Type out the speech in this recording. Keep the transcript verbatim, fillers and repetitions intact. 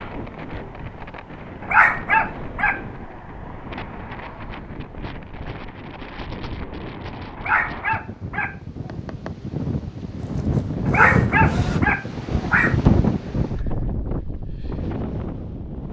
(no speech)